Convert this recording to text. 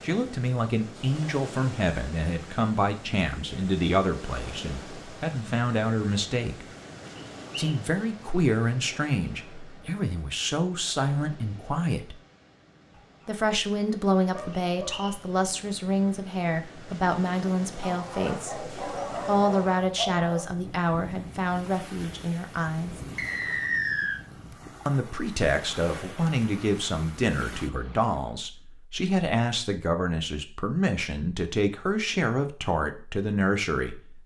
She looked to me like an angel from heaven that had come by chance into the other place and hadn't found out her mistake. It seemed very queer and strange. Everything was so silent and quiet. The fresh wind blowing up the bay tossed the lustrous rings of hair about Magdalene's pale face. All the routed shadows of the hour had found refuge in her eyes. On the pretext of wanting to give some dinner to her dolls, she had asked the governess's permission to take her share of tart to the nursery,